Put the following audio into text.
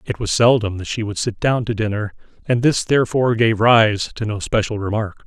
It was seldom that she would sit down to dinner, and this therefore gave rise to no special remark.